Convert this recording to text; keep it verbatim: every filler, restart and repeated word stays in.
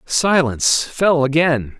Silence fell again.